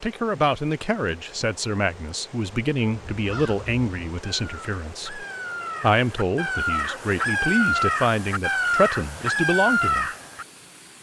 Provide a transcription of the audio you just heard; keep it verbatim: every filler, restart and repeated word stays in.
"Take her about in the carriage," said Sir Magnus, who was beginning to be a little angry with this interference. I am told that he is greatly pleased at finding that Tretton is to belong to him.